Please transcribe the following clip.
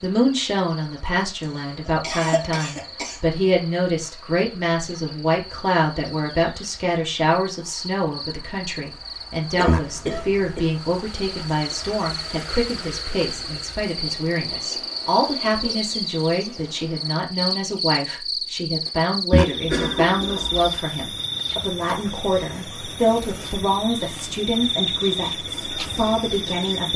The moon shone on the pasture land about prime time, but he had noticed great masses of white cloud that were about to scatter showers of snow over the country, and doubtless the fear of being overtaken by a storm had quickened his pace in spite of his weariness. All the happiness and joy that she had not known as a wife, she had found later in her boundless love for him. The Latin Quarter, filled with throngs of students and grisettes, saw the beginning of